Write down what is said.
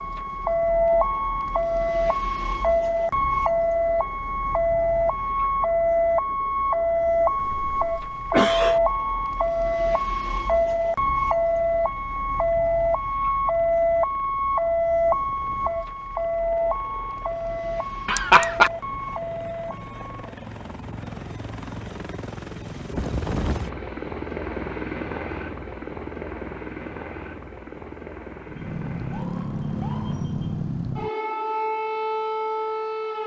(no speech)